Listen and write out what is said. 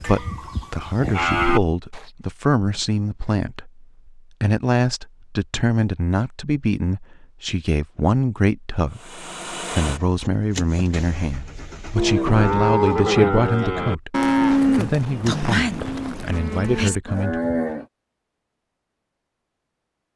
But the harder she pulled, the firmer seemed the plant, and at last, determined not to be beaten, she gave one great tug, and the rosemary remained in her hand. But she cried loudly that she had brought him the coat, and then he grew prompt and invited her to come into